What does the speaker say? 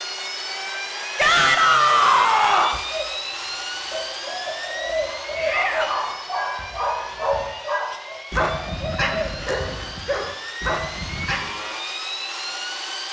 (no speech)